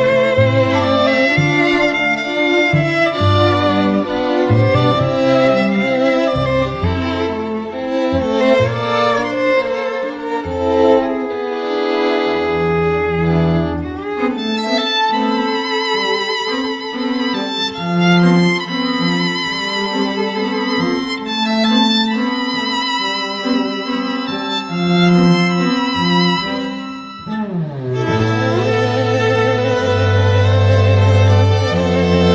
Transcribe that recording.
(no speech)